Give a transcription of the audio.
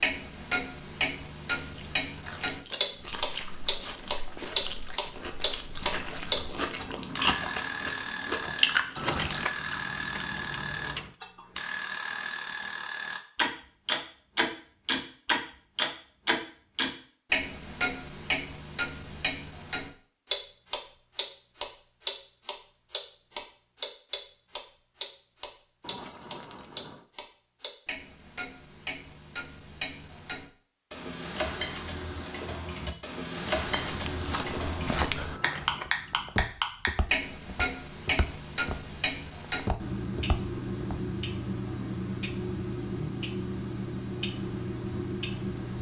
(no speech)